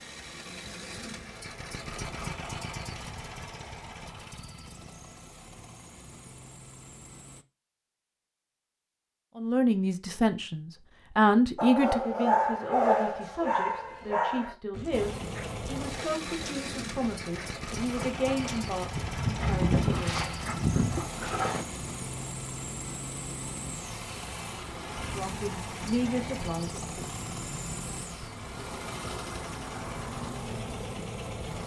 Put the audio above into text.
On learning these dissensions, and, eager to convince his over-hasty subjects that their chief still lived, he was so confused with promises that he was again embarked in perilous war. Wanted meagre supplies of food.